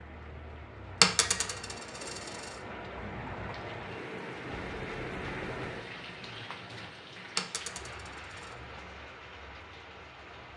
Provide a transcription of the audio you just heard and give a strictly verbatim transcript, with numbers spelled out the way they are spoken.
(no speech)